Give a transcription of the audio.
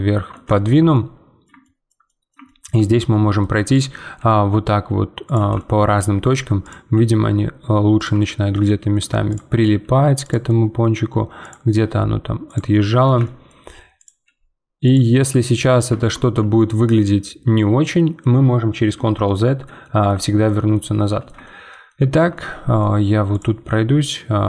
вверх подвину. И здесь мы можем пройтись вот так вот по разным точкам. Видим, они лучше начинают где-то местами прилипать к этому пончику, где-то оно там отъезжало. И если сейчас это что-то будет выглядеть не очень, мы можем через Ctrl-Z всегда вернуться назад. Итак, я вот тут пройдусь.